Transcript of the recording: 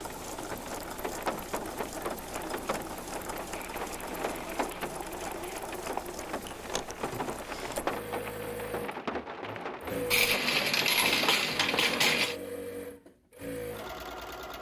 (no speech)